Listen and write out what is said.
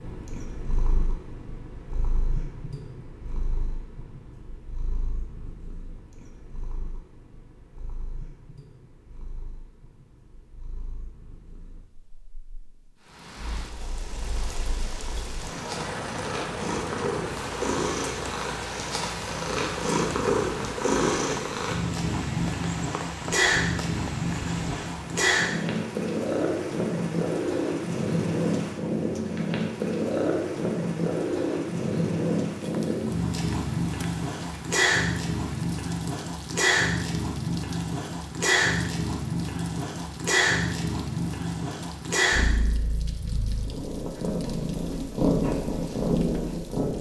(no speech)